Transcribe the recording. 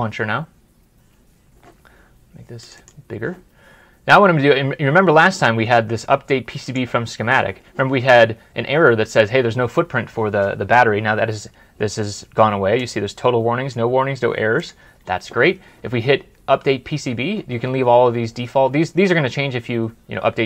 puncher now. Make this bigger. Now what I'm going to do, you remember last time we had this update PCB from schematic. Remember we had an error that says, hey, there's no footprint for the battery. Now this has gone away. You see there's total warnings, no errors. That's great. If we hit update PCB, you can leave all of these default. These are going to change if you update